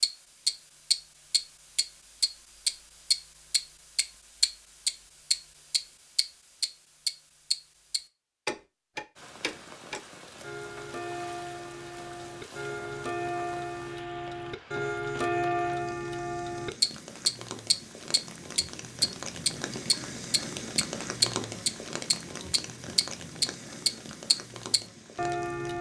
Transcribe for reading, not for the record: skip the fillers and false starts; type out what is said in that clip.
(no speech)